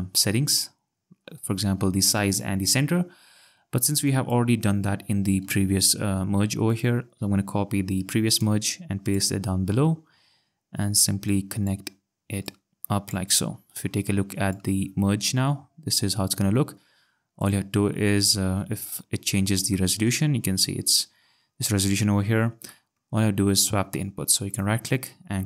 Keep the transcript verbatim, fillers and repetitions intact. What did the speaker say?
settings, for example, the size and the center. But since we have already done that in the previous uh, merge over here, I'm going to copy the previous merge and paste it down below and simply connect it up like so. If you take a look at the merge now, this is how it's going to look. All you have to do is, uh, if it changes the resolution, you can see it's this resolution over here. All you have to do is swap the input. So you can right click and